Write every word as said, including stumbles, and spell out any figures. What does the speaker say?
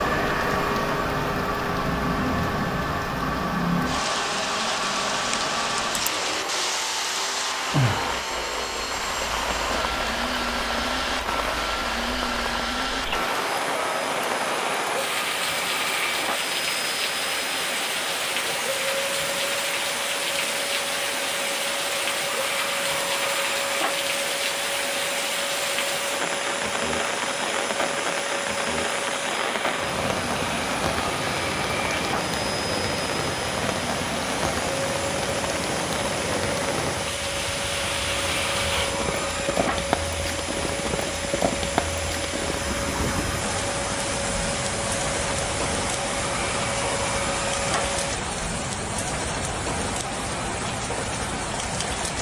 (no speech)